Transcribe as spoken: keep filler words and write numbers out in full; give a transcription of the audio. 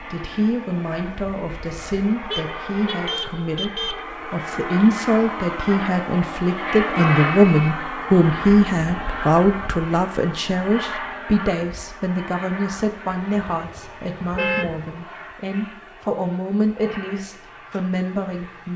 Did he remind her of the sin that he had committed, of the insult that he had inflicted on the woman whom he had vowed to love and cherish? Be days when the governess had won their hearts at Mount Morven, and, for a moment at least, remembering